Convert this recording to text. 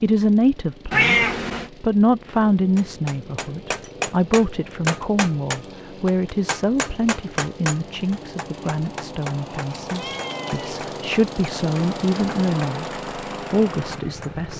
It is a native plant, but not found in this neighbourhood. I brought it from Cornwall, where it is so plentiful in the chinks of the granite stone faces. It should be sown even earlier. August is the best